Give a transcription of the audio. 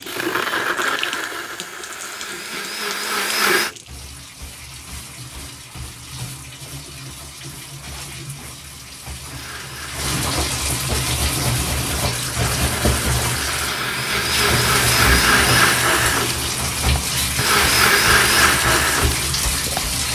(no speech)